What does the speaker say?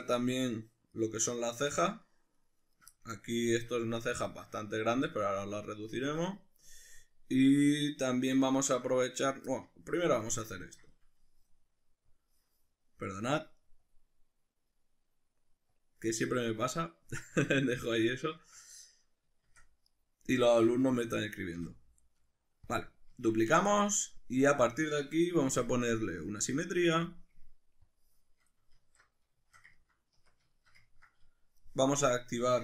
también lo que son las cejas. Aquí esto es una ceja bastante grande, pero ahora la reduciremos. Y también vamos a aprovechar... Bueno, primero vamos a hacer esto. Perdonad. Que siempre me pasa. Dejo ahí eso. Y los alumnos me están escribiendo. Vale, duplicamos. Y a partir de aquí vamos a ponerle una simetría. Vamos a activar